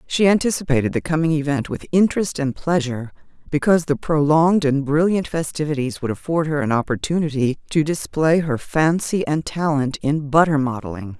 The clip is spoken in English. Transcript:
She anticipated the coming event with interest and pleasure because the prolonged and brilliant festivities would afford her an opportunity to display her fancy and talent in butter modeling.